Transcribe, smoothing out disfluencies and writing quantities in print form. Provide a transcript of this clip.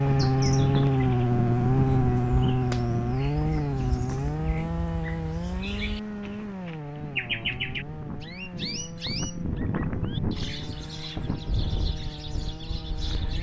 (no speech)